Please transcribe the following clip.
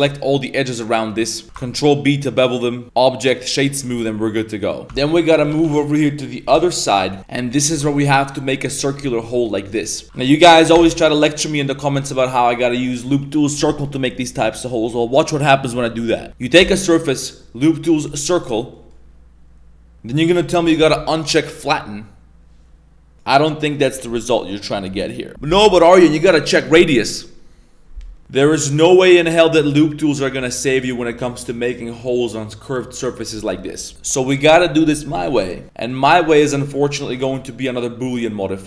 Select all the edges around this. Control B to bevel them. Object, shade smooth, and we're good to go. Then we gotta move over here to the other side, and this is where we have to make a circular hole like this. Now you guys always try to lecture me in the comments about how I gotta use Loop Tools Circle to make these types of holes. Well, watch what happens when I do that. You take a surface, Loop Tools Circle, then you're gonna tell me you gotta uncheck Flatten. I don't think that's the result you're trying to get here. No, but Aryan, you gotta check Radius. There is no way in hell that Loop Tools are gonna save you when it comes to making holes on curved surfaces like this. So we gotta do this my way. And my way is unfortunately going to be another Boolean modifier.